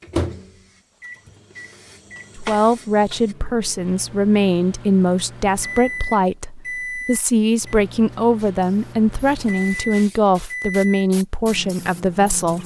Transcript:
12 wretched persons remained in most desperate plight, the seas breaking over them and threatening to engulf the remaining portion of the vessel.